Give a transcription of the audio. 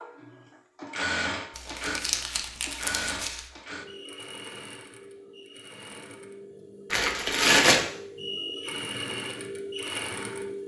(no speech)